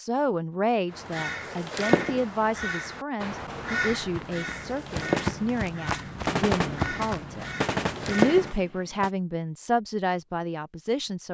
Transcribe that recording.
so enraged that, against the advice of his friends, he issued a circular sneering at women in politics. The newspapers, having been subsidized by the opposition so